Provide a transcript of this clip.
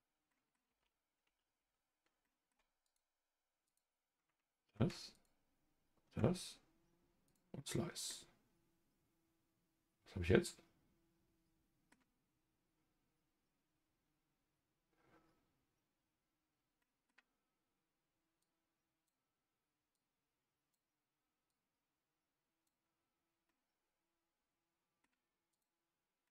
Das und Slice. Was habe ich jetzt?